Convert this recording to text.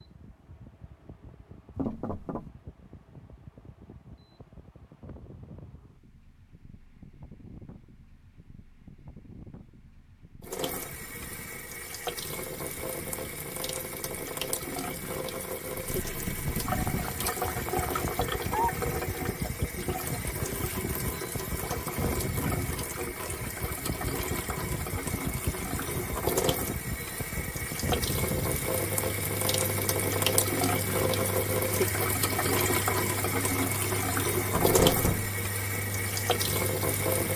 (no speech)